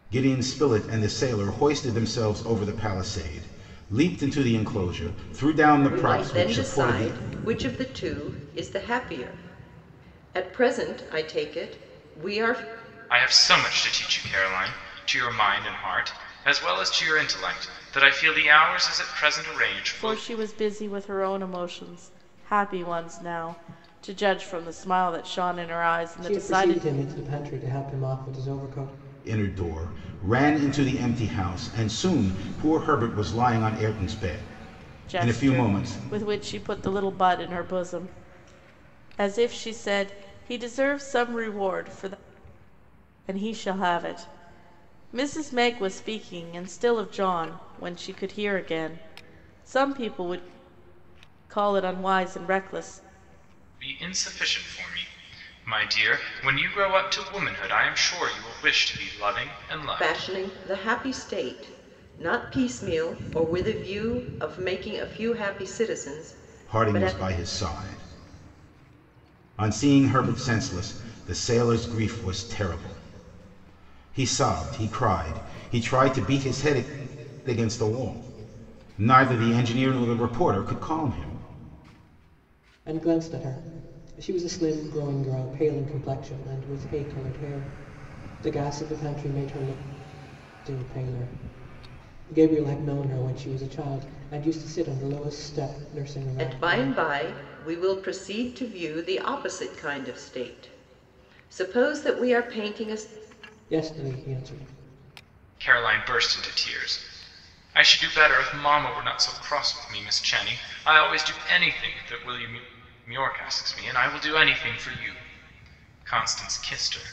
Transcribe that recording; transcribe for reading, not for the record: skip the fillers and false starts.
Gideon Spilett and the sailor hoisted themselves over the palisade, leaped into the enclosure, threw down the props which supported it. Which of the two is the happier? At present, I take it, we are... I have so much to teach you, Caroline, to your mind and heart, as well as to your intellect, that I feel the hours as at present arranged for she was busy with her own emotions, happy ones now, to judge from the smile that shone in her eyes and the decided... She preceded him into the pantry to help him off with his overcoat. Inner door, ran into the empty house, and soon poor Herbert was lying on Ayrton's bed. In a few moments, with which she put the little bud in her bosom, as if she said, he deserves some reward for that, and he shall have it. Mrs. Meg was speaking, and still of John, when she could hear again. Some people would call it unwise and reckless. Be insufficient for me. My dear, when you grow up to womanhood, I am sure you will wish to be loving and loved. Fashioning the happy state, not piecemeal or with a view of making a few happy citizens. Harding was by his side. On seeing Herbert senseless, the sailor's grief was terrible. He sobbed, he cried, he tried to beat his head against the wall. Neither the engineer nor the reporter could calm him. And glanced at her. She was a slim, growing girl, pale in complexion and with hay-coloured hair. The gas of the pantry made her look still paler. Gabriel had known her when she was a child, and used to sit on the lowest step, nursing her. And by and by, we will proceed to view the opposite kind of state. Suppose that we are painting a... Yes, Lily, he answered. Caroline burst into tears. I should do better if Mamma were not so cross with me, Miss Channing. I always do anything that William York asks me, and I will do anything for you. Constance kissed her.